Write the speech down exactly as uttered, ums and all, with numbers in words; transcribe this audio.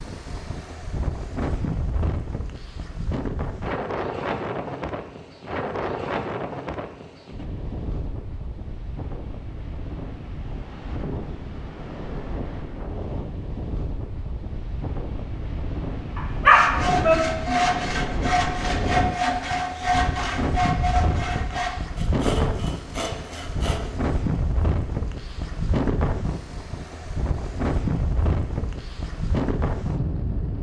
(no speech)